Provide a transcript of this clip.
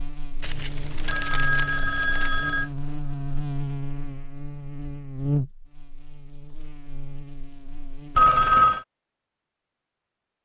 (no speech)